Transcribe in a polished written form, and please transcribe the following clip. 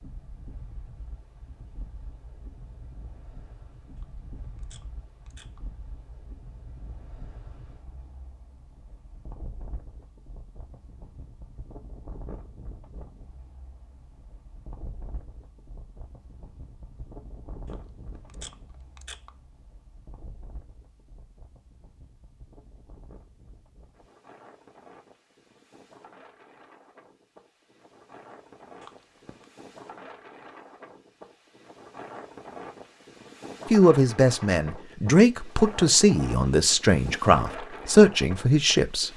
Few of his best men, Drake put to sea on this strange craft, searching for his ships.